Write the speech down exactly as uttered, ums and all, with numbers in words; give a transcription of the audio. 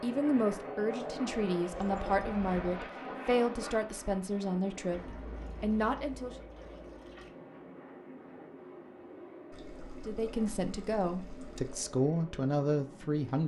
Even the most urgent entreaties on the part of Margaret failed to start the Spencers on their trip, and not until she did they consent to go. To school to another three hundred.